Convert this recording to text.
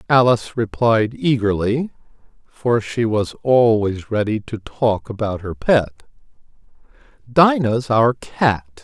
Alice replied eagerly, for she was always ready to talk about her pet. "Dinah's our cat.